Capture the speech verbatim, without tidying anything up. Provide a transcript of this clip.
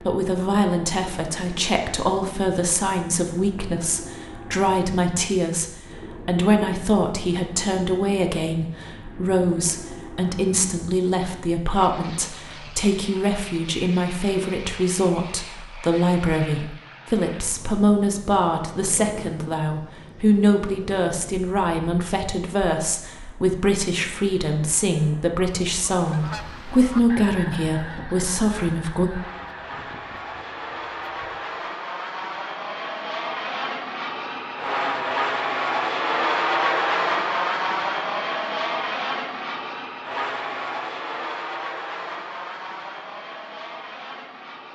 But with a violent effort I checked all further signs of weakness, dried my tears, and when I thought he had turned away again, rose and instantly left the apartment, taking refuge in my favourite resort, the library. Phillips, Pomona's bard, the second thou, who nobly durst in rhyme unfettered verse, with British freedom sing the British song. Gwyddno Garangia was sovereign of good.